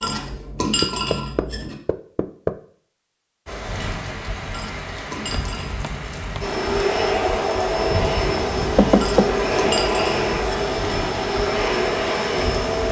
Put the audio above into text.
(no speech)